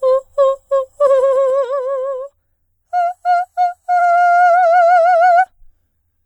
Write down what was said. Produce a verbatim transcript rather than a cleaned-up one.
(no speech)